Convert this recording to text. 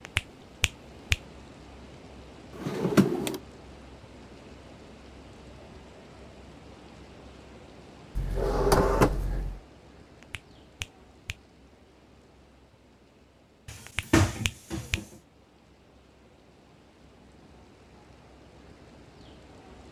(no speech)